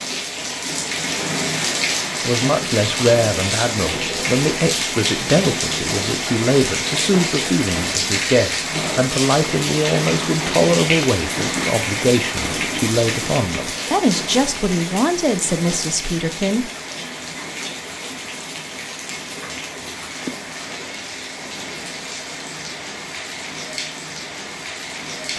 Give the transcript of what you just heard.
was much less rare and admirable than the exquisite delicacy with which he laboured to soothe the feelings of his guests, and to lighten the almost intolerable weight of the obligations which he laid upon them. "That is just what he wanted," said Mrs. Peterkin.